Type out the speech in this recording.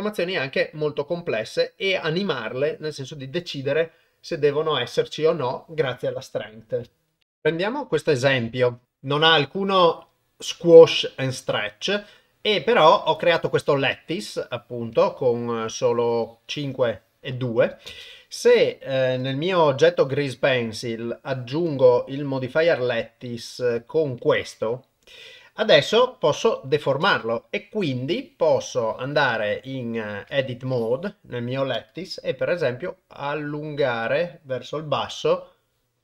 informazioni anche molto complesse e animarle, nel senso di decidere se devono esserci o no grazie alla strength. Prendiamo questo esempio, non ha alcuno squash and stretch, e però ho creato questo lettuce appunto con solo 5 e 2. Se nel mio oggetto Grease Pencil aggiungo il modifier lettuce con questo, adesso posso deformarlo e quindi posso andare in edit mode nel mio lettuce e per esempio allungare verso il basso